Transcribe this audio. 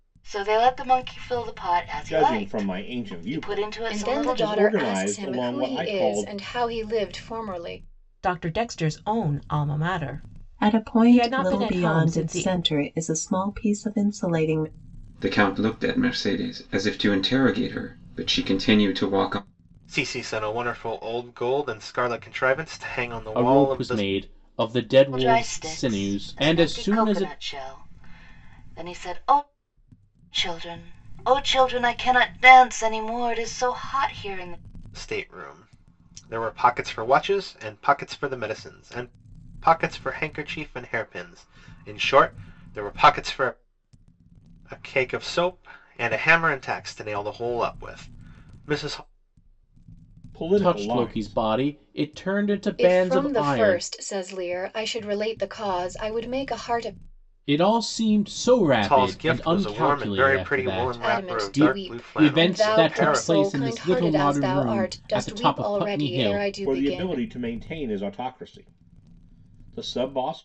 So they let the monkey fill the pot as he liked. Judging from my ancient view. Put into it, and then the daughter asks him who he is and how he lived formerly. Dr. Dexter's own alma mater. At a point a little beyond its center is a small piece of insulating. The Count looked at Mercedes as if to interrogate her, but she continued to walk on. Cece sent a wonderful old gold and scarlet contrivance to hang on the wall. A rope was made of the dead wolf's sinews, and as soon as it... shell. Then he said, oh, children, I cannot dance any more. It is so hot here in the stateroom. There were pockets for watches, and pockets for the medicines, and pockets for handkerchief and hairpins. In short, there were pockets for a cake of soap, and a hammer and tacks to nail the hole up with. Mrs. touched Loki's body, it turned into bands of iron. If from the first, says Lear, I should relate the cause, I would make a heart of... It all seemed so rapid and uncalculated after that. The events that took place in this little modern room at the top of Putney Hill, for the ability to maintain his autocracy. The sub-boss